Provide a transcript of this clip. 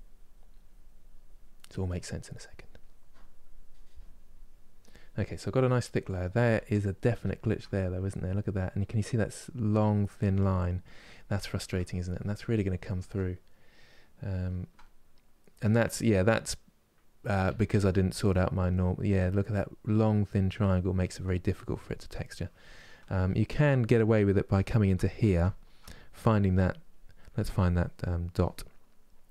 This all makes sense in a second. Okay, so I've got a nice thick layer. There is a definite glitch there though, isn't there? Look at that. And can you see that long, thin line? That's frustrating, isn't it? And that's really going to come through. And that's, yeah, that's because I didn't sort out my normal. Yeah, look at that long, thin triangle. Makes it very difficult for it to texture. You can get away with it by coming into here, finding that, let's find that dot.